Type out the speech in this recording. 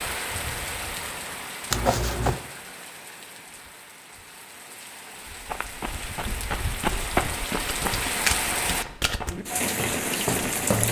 (no speech)